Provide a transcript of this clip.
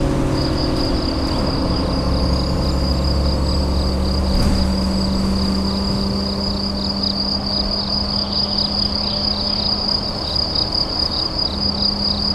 (no speech)